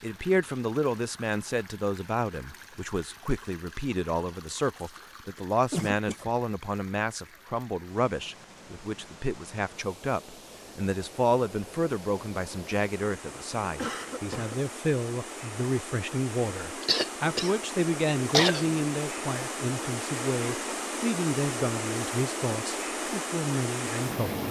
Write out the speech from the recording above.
It appeared from the little this man said to those about him, which was quickly repeated all over the circle, that the lost man had fallen upon a mass of crumbled rubbish with which the pit was half choked up, and that his fall had been further broken by some jagged earth at the side. These had their fill of the refreshing water, after which they began grazing in their quiet, inoffensive way, leaving their guardian to his thoughts, which were many and troubled.